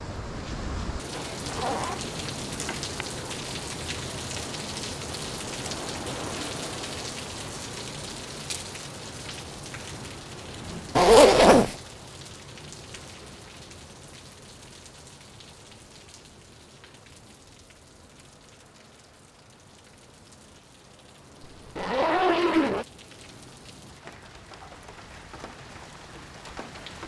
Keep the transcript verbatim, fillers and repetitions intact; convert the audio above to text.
(no speech)